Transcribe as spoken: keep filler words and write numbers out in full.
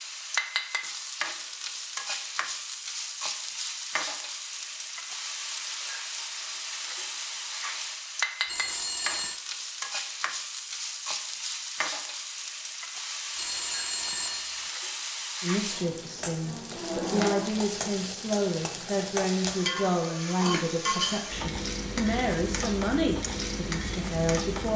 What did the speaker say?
Mystery of the scene, but the ideas came slowly, their brains were dull and languid of perception. Mary's some money, said Mister Hale, before